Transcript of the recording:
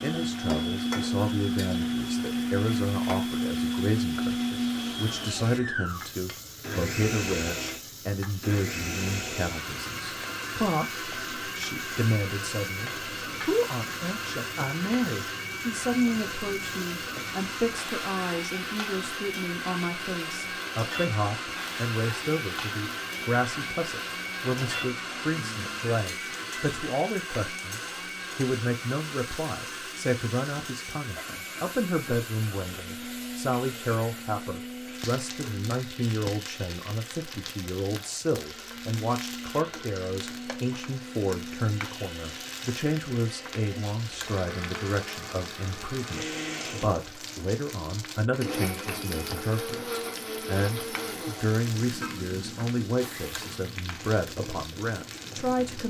In his travels, he saw the advantages that Arizona offered as a grazing country, which decided him to locate a ranch and engage in the cattle business. Pop, she demanded suddenly, who on earth shall I marry? He suddenly approached me and fixed her eyes in eager scrutiny on my face. Up they hopped and raced over to the grassy tussock where Mr. Greensnake lay, but to all their questions he would make no reply, save to run out his tongue at them. Up in her bedroom window, Sally Carol Happer rested her 19-year-old chin on a 52-year-old sill and watched Clark Darrow's ancient Ford turn the corner. The change was a long stride in the direction of improvement, but later on, another change was made to her foods, and during recent years, only white faces have been bred upon the ranch. Try to